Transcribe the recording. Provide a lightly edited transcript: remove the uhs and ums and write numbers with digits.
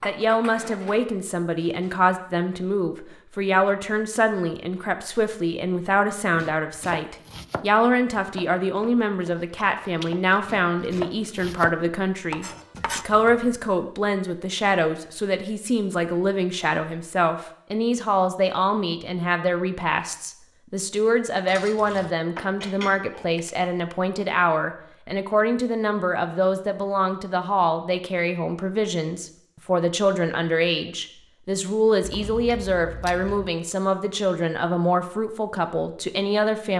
That yell must have wakened somebody and caused them to move, for Yowler turned suddenly and crept swiftly and without a sound out of sight. Yowler and Tufty are the only members of the cat family now found in the eastern part of the country. The color of his coat blends with the shadows so that he seems like a living shadow himself. In these halls they all meet and have their repasts. The stewards of every one of them come to the marketplace at an appointed hour, and according to the number of those that belong to the hall, they carry home provisions for the children under age. This rule is easily observed by removing some of the children of a more fruitful couple to any other family